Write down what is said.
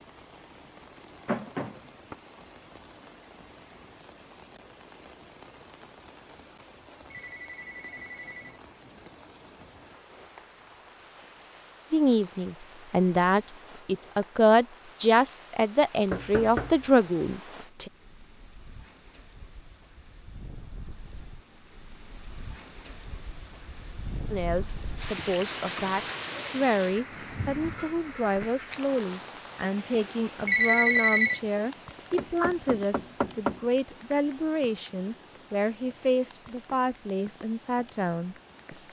Evening, and that it occurred just at the entry of the dragoon. Else supposed of that very Thunderstone driver slowly, and taking a brown armchair, he planted it with great deliberation where he faced the fireplace and sat down.